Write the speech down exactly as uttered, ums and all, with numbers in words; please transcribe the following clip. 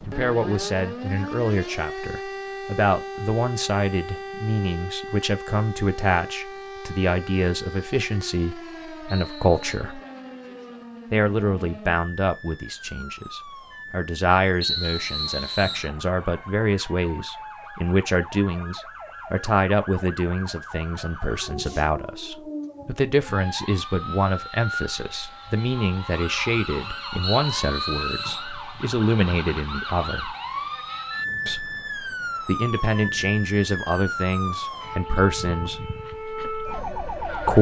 Compare what was said in an earlier chapter about the one-sided meanings which have come to attach to the ideas of efficiency and of culture. They are literally bound up with these changes. Our desires, emotions, and affections are but various ways in which our doings are tied up with the doings of things and persons about us. But the difference is but one of emphasis. The meaning that is shaded in one set of words is illuminated in the other. The independent changes of other things and persons